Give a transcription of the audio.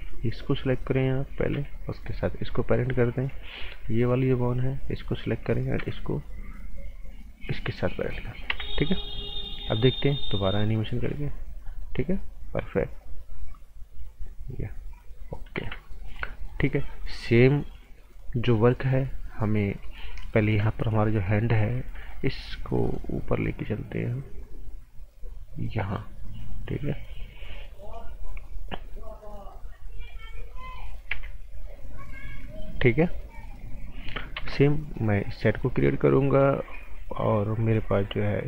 इसको सिलेक्ट करें यहाँ पहले, उसके साथ इसको पेरेंट कर दें। ये वाली जो बॉन्ड है इसको सिलेक्ट करें और इसको इसके साथ पेरेंट कर दें। ठीक है, अब देखते हैं दोबारा एनिमेशन करके। ठीक है, परफेक्ट, ओके। ठीक है, सेम जो वर्क है हमें पहले यहाँ पर हमारा जो हैंड है इसको ऊपर लेके चलते हैं हम यहाँ। ठीक है, ठीक है, सेम मैं इस सेट को क्रिएट करूँगा और मेरे पास जो है